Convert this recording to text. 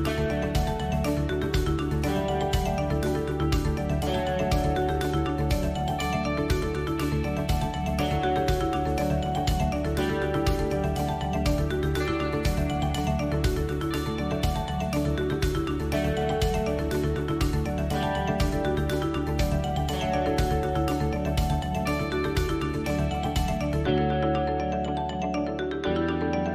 (no speech)